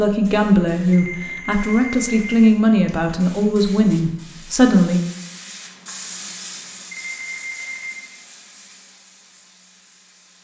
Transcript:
lucky gambler who, after recklessly flinging money about and always winning, suddenly